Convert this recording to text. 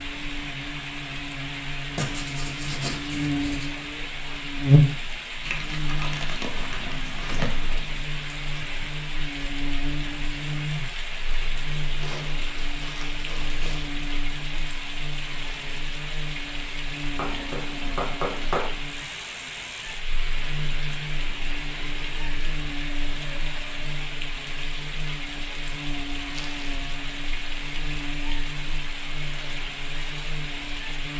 (no speech)